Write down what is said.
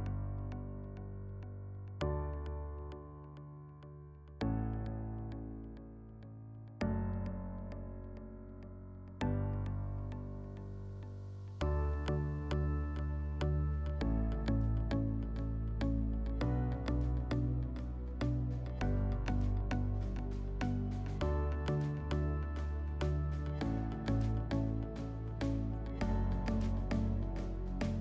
(no speech)